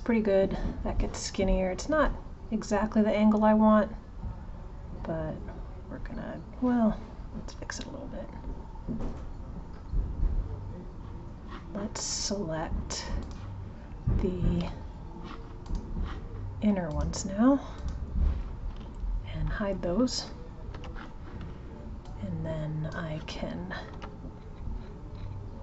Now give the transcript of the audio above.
Pretty good. That gets skinnier. It's not exactly the angle I want, but we're gonna, well, let's fix it a little bit. Let's select the inner ones now and hide those. And then I can